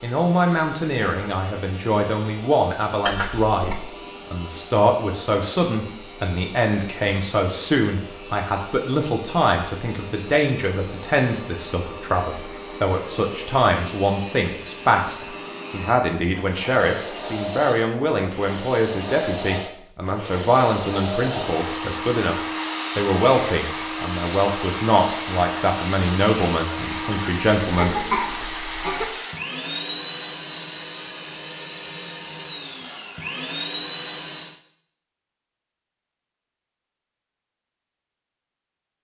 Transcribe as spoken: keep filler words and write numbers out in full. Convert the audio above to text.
In all my mountaineering, I have enjoyed only one avalanche ride, and the start was so sudden, and the end came so soon, I had but little time to think of the danger that attends this sort of travel, though at such times one thinks fast. He had indeed, when sheriff, been very unwilling to employ as his deputy a man so violent and unprincipled as Goodenough. They were wealthy, and their wealth was not, like that of many noblemen and country gentlemen,